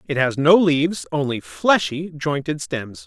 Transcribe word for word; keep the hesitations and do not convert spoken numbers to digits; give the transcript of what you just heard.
It has no leaves, only fleshy, jointed stems.